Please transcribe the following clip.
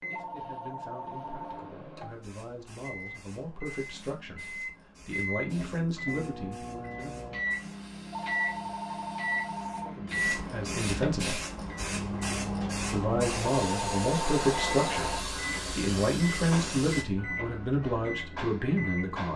If it had been found impracticable to have devised models of a more perfect structure, the enlightened friends to liberty were as indefensible. Devised models of a more perfect structure, the enlightened friends to liberty would have been obliged to abandon the cause.